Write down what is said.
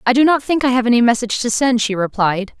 I do not think I have any message to send, she replied.